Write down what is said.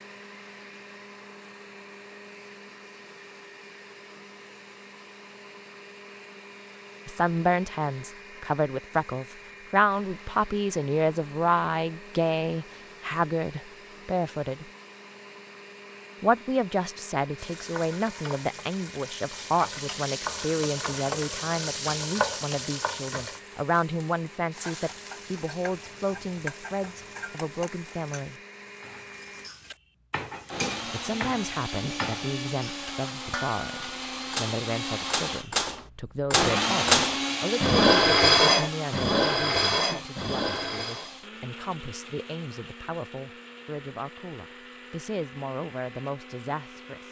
Sunburnt hands, covered with freckles, crowned with poppies and ears of rye, gay, haggard, barefooted. What we have just said takes away nothing of the anguish of heart which one experiences every time that one meets one of these children, around whom one fancies that he beholds floating the threads of a broken family. It sometimes happened that the exempt of the bard, when they ran for the children, took those who had fallen, a little in the end to the atmosphere which encompassed the aims of the powerful bridge of Arcola. This is, moreover, the most disastrous